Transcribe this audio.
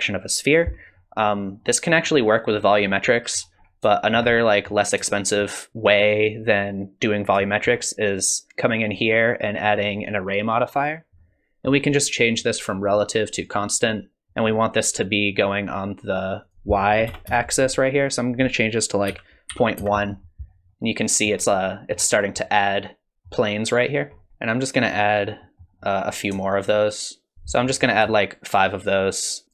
of a sphere. This can actually work with volumetrics, but another less expensive way than doing volumetrics is coming in here and adding an array modifier. And we can just change this from relative to constant, and we want this to be going on the y-axis right here. So I'm going to change this to 0.1, and you can see it's starting to add planes right here. And I'm just going to add a few more of those. So I'm just going to add 5 of those.